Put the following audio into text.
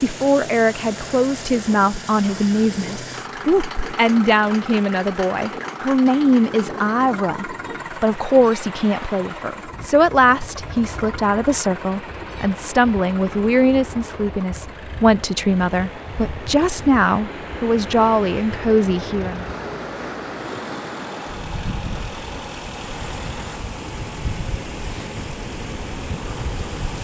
Before Eric had closed his mouth on his amazement, whoop, and down came another boy. Her name is Ira, but of course you can't play with her. So at last he slipped out of the circle, and stumbling with weariness and sleepiness, went to Tree Mother. But just now it was jolly and cozy here.